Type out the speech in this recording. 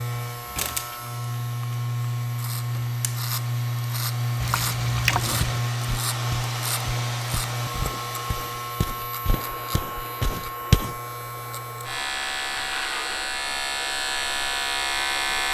(no speech)